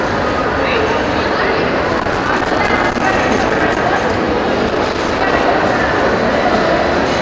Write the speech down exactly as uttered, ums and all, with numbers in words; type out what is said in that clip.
(no speech)